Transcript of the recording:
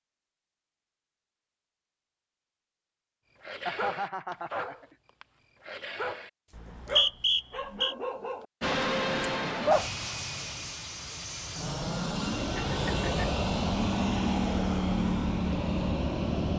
(no speech)